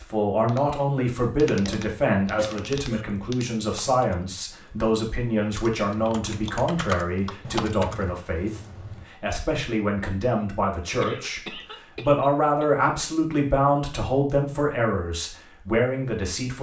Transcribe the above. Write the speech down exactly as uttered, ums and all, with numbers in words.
are not only forbidden to defend as legitimate conclusions of science those opinions which are known to be contrary to the doctrine of faith, especially when condemned by the Church, but are rather absolutely bound to hold them for errors, wearing the deceitful